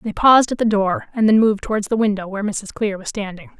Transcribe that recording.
They paused at the door and then moved towards the window where Mrs. Clear was standing.